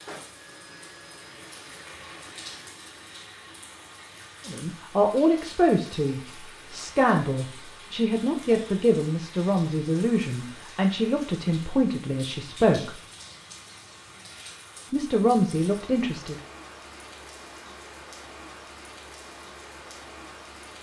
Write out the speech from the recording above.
are all exposed to scandal. She had not yet forgiven Mr. Romsey's allusion, and she looked at him pointedly as she spoke. Mr. Romsey looked interested.